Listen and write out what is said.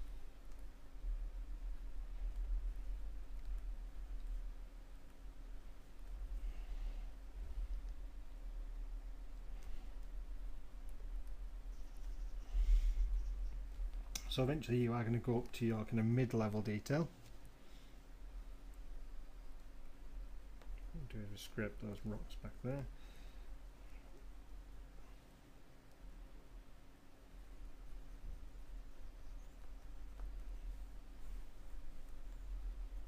So eventually you are going to go up to your kind of mid-level detail. What we'll do is scrape those rocks back there.